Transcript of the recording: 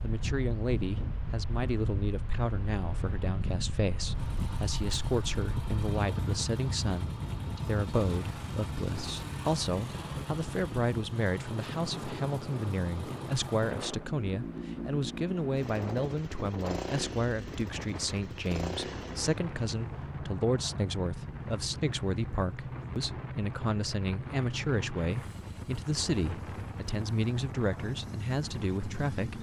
The mature young lady has mighty little need of powder now for her downcast face, as he escorts her in the light of the setting sun to their abode of bliss. Also, how the fair bride was married from the house of Hamilton Veneering, Esquire of Staconia, and was given away by Melvin Twemlow, Esquire of Duke Street, St. James, second cousin to Lord Snigsworth of Snigsworthy Park, who, in a condescending, amateurish way, into the city, attends meetings of directors, and has to do with traffic